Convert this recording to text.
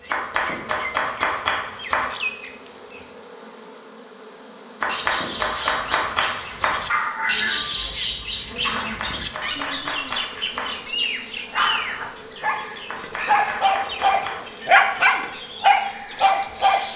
(no speech)